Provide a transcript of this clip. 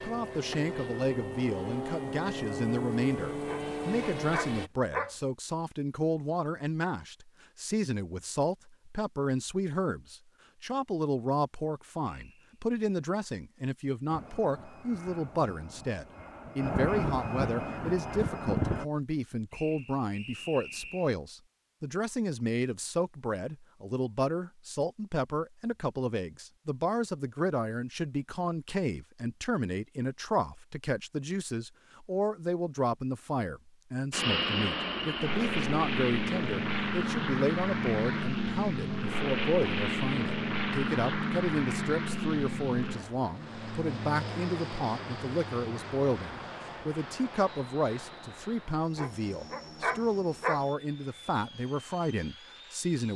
Cut off the shank of a leg of veal and cut gashes in the remainder. Make a dressing of bread, soaked soft in cold water and mashed. Season it with salt, pepper, and sweet herbs. Chop a little raw pork fine. Put it in the dressing, and if you have not pork, use a little butter instead. In very hot weather, it is difficult to corn beef in cold brine before it spoils. The dressing is made of soaked bread, a little butter, salt and pepper, and a couple of eggs. The bars of the gridiron should be concave and terminate in a trough to catch the juices, or they will drop in the fire and smoke the meat. If the beef is not very tender, it should be laid on a board and pounded before boiling or frying it. Take it up, cut it into strips 3 or 4 inches long, put it back into the pot with the liquor it was boiled in. With a teacup of rice to 3 pounds of veal, stir a little flour into the fat they were fried in. Season it